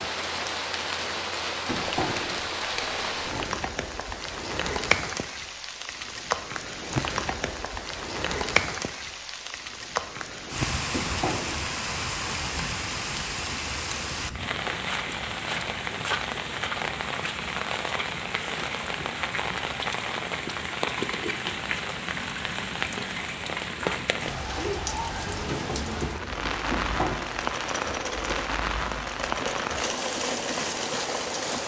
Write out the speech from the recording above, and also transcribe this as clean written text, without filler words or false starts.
(no speech)